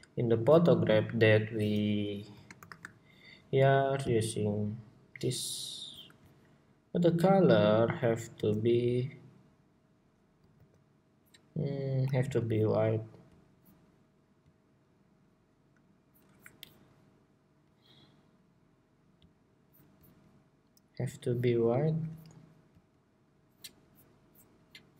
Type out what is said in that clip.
In the photograph that we are using this, but the color have to be white. Have to be white.